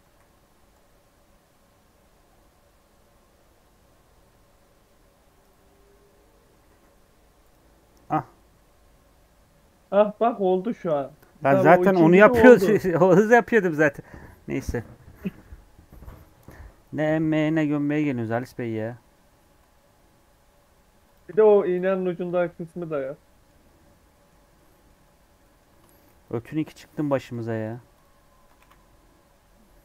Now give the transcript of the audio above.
Ah. Ah bak oldu şu an. Ben tabii zaten onu yapıyordum. O hız yapıyordum zaten. Neyse. Ne emmeye ne gömmeye geliyoruz Halis Bey ya. Bir de o iğnenin ucundaki kısmı da ya. Ötün iki çıktın başımıza ya.